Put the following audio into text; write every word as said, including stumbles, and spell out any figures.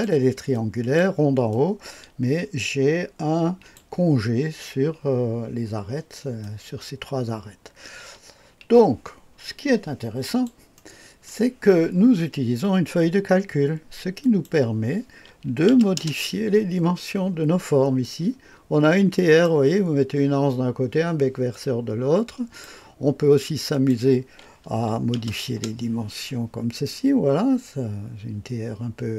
Elle est triangulaire, ronde en haut, mais j'ai un congé sur euh, les arêtes, euh, sur ces trois arêtes. Donc, ce qui est intéressant, c'est que nous utilisons une feuille de calcul, ce qui nous permet de modifier les dimensions de nos formes ici. On a une T R, vous voyez, vous mettez une anse d'un côté, un bec verseur de l'autre. On peut aussi s'amuser à modifier les dimensions comme ceci, voilà, j'ai une T R un peu